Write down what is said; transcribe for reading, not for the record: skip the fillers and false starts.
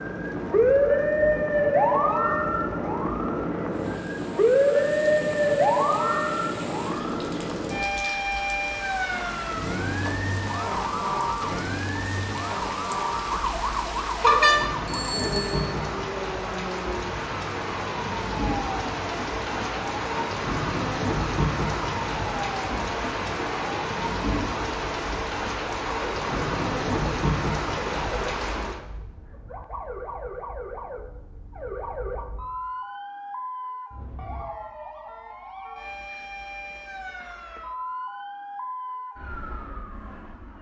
(no speech)